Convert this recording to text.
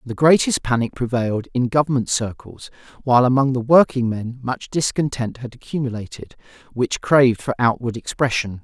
The greatest panic prevailed in government circles, while among the working men much discontent had accumulated, which craved for outward expression.